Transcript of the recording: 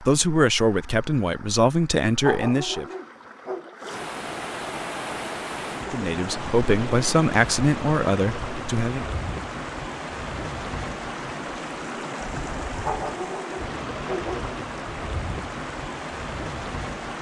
those who were ashore with Captain White resolving to enter in this ship. The natives, hoping by some accident or other to have it.